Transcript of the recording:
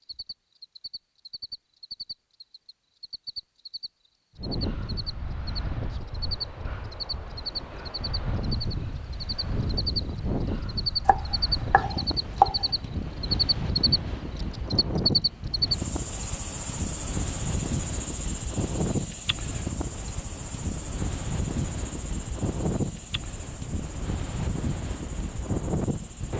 (no speech)